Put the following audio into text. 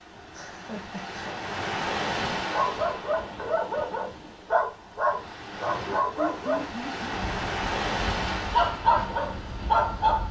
(no speech)